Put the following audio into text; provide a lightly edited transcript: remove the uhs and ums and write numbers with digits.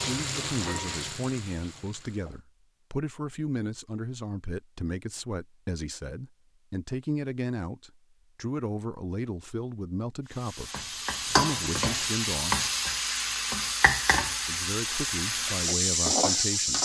Squeeze the fingers of his horny hand close together. Put it for a few minutes under his armpit to make it sweat, as he said, and taking it again out, drew it over a ladle filled with melted copper, some of which he skimmed off very quickly by way of ostentation.